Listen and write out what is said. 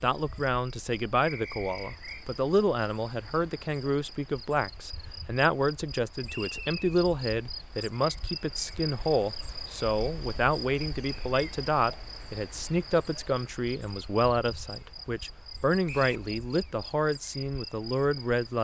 Dot looked round to say goodbye to the Koala, but the little animal had heard the Kangaroo speak of blacks, and that word suggested to its empty little head that it must keep its skin whole, so, without waiting to be polite to Dot, it had sneaked up its gum tree and was well out of sight, which, burning brightly, lit the horrid scene with a lurid red light.